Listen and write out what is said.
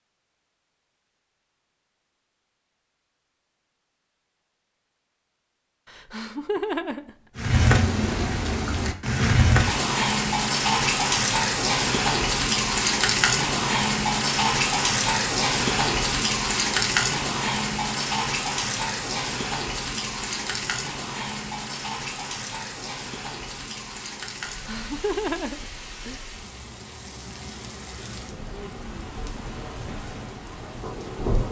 (no speech)